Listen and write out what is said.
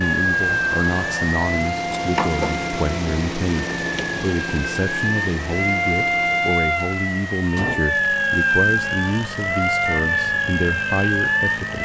evil are not synonymous with love, pleasure, and pain, but a conception of a wholly good or a wholly evil nature requires the use of these terms in their higher ethical